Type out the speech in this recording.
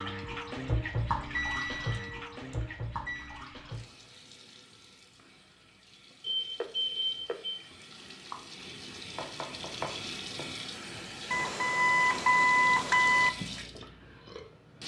(no speech)